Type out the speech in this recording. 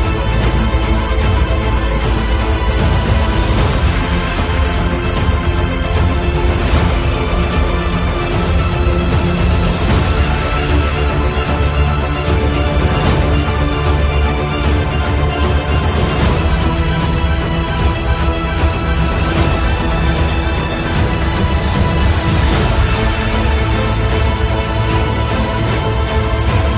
(no speech)